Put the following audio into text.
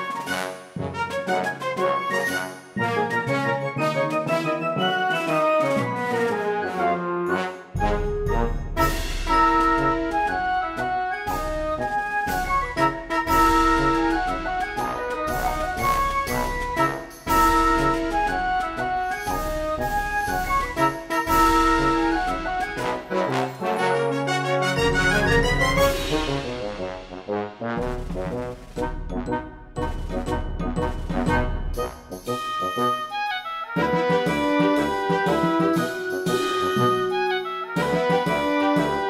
(no speech)